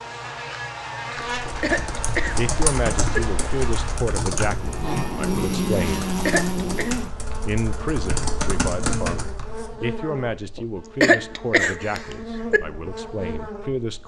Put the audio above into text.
If your majesty will clear this court of the jackal, I will explain. In prison, replied the farmer. If your majesty will clear this court of the jackals, I will explain. Clear this